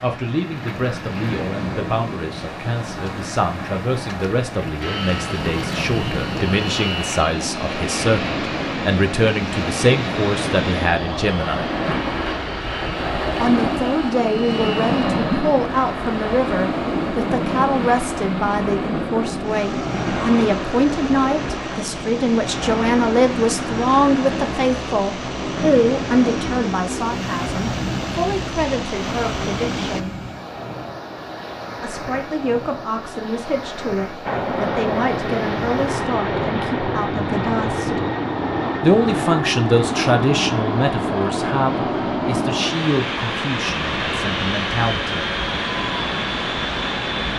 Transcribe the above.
After leaving the breast of Leo and the boundaries of Cancer, the Sun traversing the rest of Leo makes the days shorter, diminishing the size of his circuit, and returning to the same course that he had in Gemini. On the third day we were ready to pull out from the river, with the cattle rested by the enforced way. On the appointed night, the street in which Joanna lived was thronged with the faithful, who, undeterred by sarcasm, fully credited her prediction. A sprightly yoke of oxen was hitched to it, that they might get an early start and keep out of the dust. The only function those traditional metaphors have is to shield confusion and sentimentality.